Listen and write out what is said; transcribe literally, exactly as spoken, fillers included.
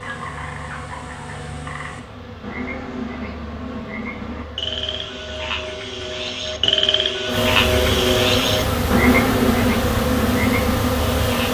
(no speech)